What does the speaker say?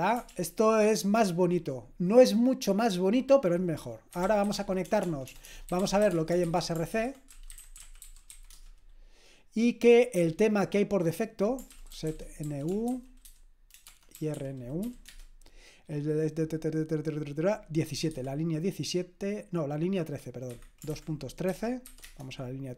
Esto es más bonito. No es mucho más bonito, pero es mejor. Ahora vamos a conectarnos. Vamos a ver lo que hay en base RC. Y que el tema que hay por defecto, setNU y RNU, el de 17, la línea 17, no, la línea 13, perdón, 2.13. Vamos a la línea